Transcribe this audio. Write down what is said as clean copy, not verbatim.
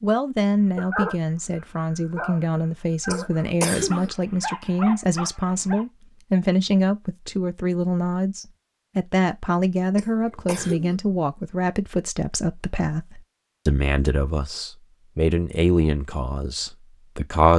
"Well, then, now begin," said Phronsie, looking down on the faces with an air as much like Mr. King's as was possible, and finishing up with 2 or 3 little nods. At that, Polly gathered her up close and began to walk with rapid footsteps up the path. "Demanded of us, made an alien cause, the cause